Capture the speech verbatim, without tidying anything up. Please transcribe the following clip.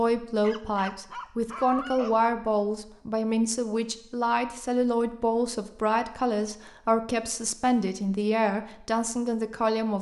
blowpipes with conical wire balls, by means of which light celluloid balls of bright colors are kept suspended in the air, dancing on the column of